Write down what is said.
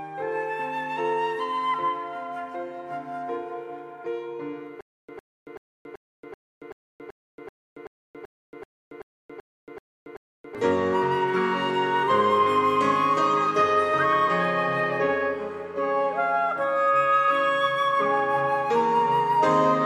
(no speech)